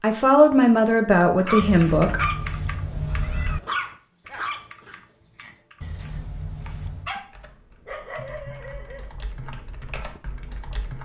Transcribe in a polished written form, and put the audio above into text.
I followed my mother about with the hymn book.